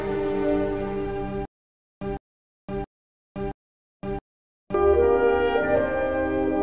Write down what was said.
(no speech)